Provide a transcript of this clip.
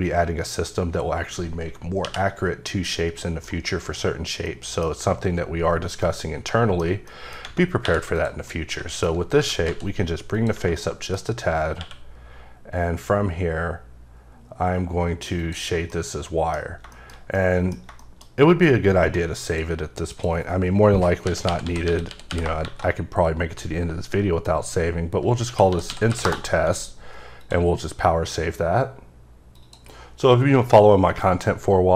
be adding a system that will actually make more accurate 2 shapes in the future for certain shapes. So it's something that we are discussing internally. Be prepared for that in the future. So with this shape, we can just bring the face up just a tad, and from here I'm going to shade this as wire. And it would be a good idea to save it at this point. I mean, more than likely it's not needed. You know, I could probably make it to the end of this video without saving, but we'll just call this insert test and we'll just power save that. So if you've been following my content for a while,